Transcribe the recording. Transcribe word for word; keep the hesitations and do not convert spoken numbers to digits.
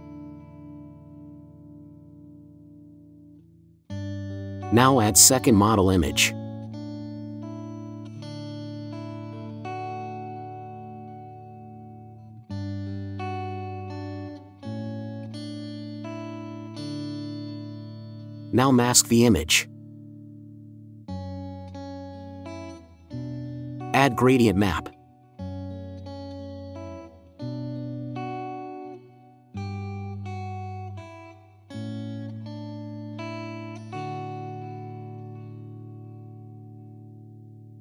Now add second model image. Now mask the image. Add gradient map.